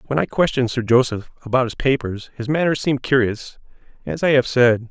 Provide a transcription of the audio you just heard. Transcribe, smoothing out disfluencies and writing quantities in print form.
When I questioned Sir Joseph about his papers, his manner seemed curious. As I have said,